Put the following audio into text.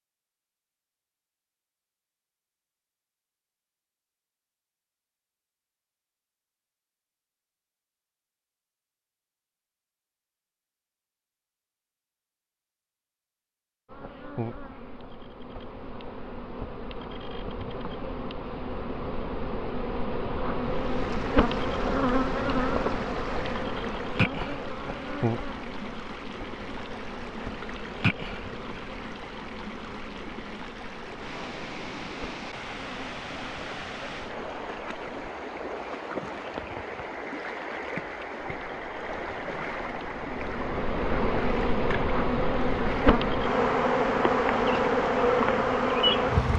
(no speech)